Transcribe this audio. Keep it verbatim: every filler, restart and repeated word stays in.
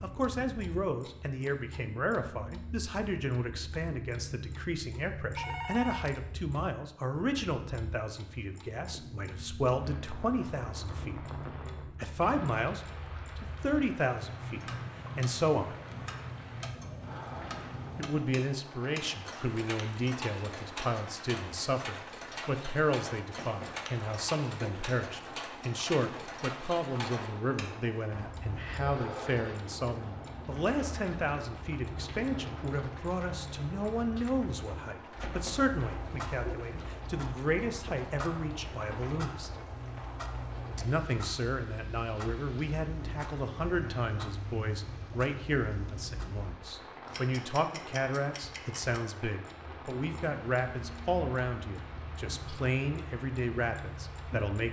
Of course, as we rose and the air became rarefied, this hydrogen would expand against the decreasing air pressure, and at a height of two miles, our original ten thousand feet of gas might have swelled to twenty thousand feet. At five miles, to thirty thousand feet, and so on. It would be an inspiration could we know in detail what these pilots did and suffered, what perils they defied, and how some of them perished. In short, what problems of the river they went at and how they fared in solving them. The last ten thousand feet of expansion would have brought us to no one knows what height, but certainly, we calculated, to the greatest height ever reached by a balloonist. It's nothing, sir, in that Nile River we hadn't tackled a hundred times as boys right here in the Saint Lawrence. When you talk of cataracts, it sounds big, but we've got rapids all around here, just plain everyday rapids that'll make